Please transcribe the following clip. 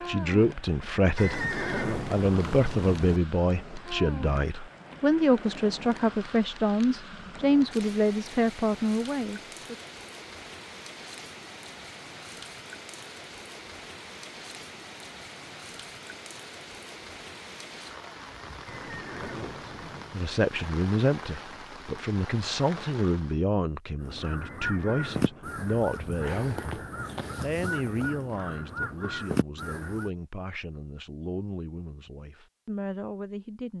She drooped and fretted, and on the birth of her baby boy, she had died. When the orchestra struck up a fresh dance, James would have led his fair partner away. The reception room was empty, but from the consulting room beyond came the sound of two voices, not very eloquent. Then he realised that Lucian was the ruling passion in this lonely woman's life. Murder, or whether he didn't.